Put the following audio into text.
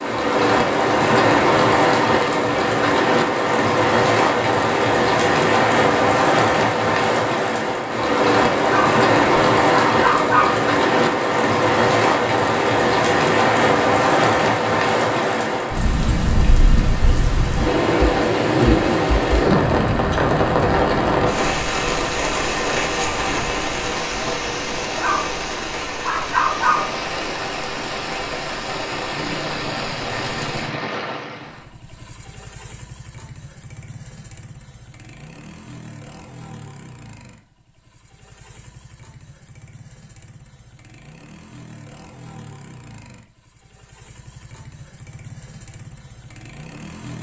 (no speech)